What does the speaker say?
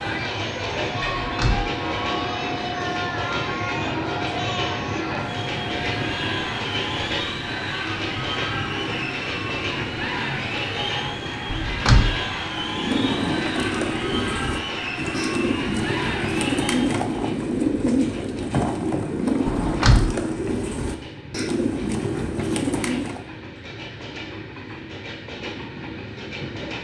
(no speech)